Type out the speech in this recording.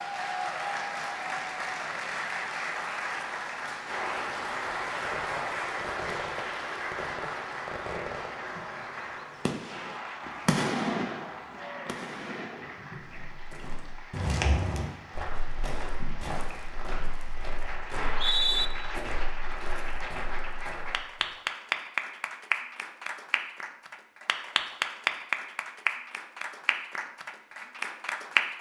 (no speech)